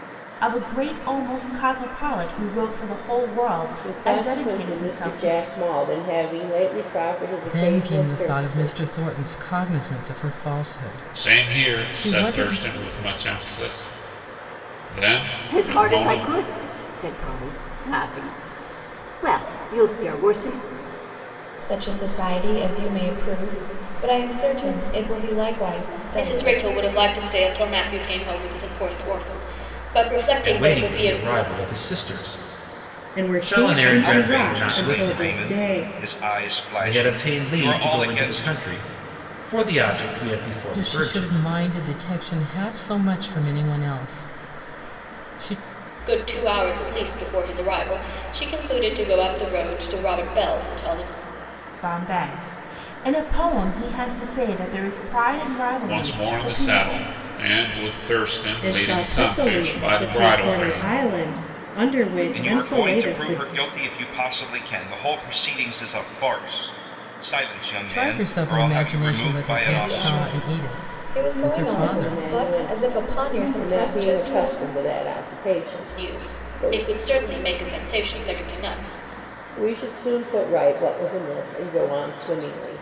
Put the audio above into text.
of a great, almost cosmopolite who wrote for the whole world and dedicated himself to Jack Mauldin, having lately proffered his occasional services. Then came the thought of Mr. Thornton's cognizance of her falsehood. Same here, said Thurston with much emphasis. Then, as hard as I could, said Polly, laughing. Well, you'll stare worse than such a society as you may approve, but I am certain it will be likewise the study. Mrs. Rachel would have liked to stay until Matthew came home with his important orphan, but reflecting that it would be the arrival of his sisters. And we're culinary rocks until this day. His eyes flashing. He had obtained leave to go into the country for the object we have before referred to. She should have minded detection half so much from anyone else. Good 2 hours at least before his arrival, she concluded to go up the road to Robert Bell's and tell him. Bombay. In a poem, he has to say that there is pride and rivalry. Once more in the saddle, and with Thurston leading Sunfish by the bridle rein. Island, under which and you are going to prove her guilty if you possibly can. The whole proceedings is a farce. Silence, young man. Try yourself in imagination with her Aunt Shaw and Edith. It was going on, but as if a poniard had thrust her accustomed to that occupation. It would certainly make a sensation second to none. We should soon put right what was amiss and go on swimmingly.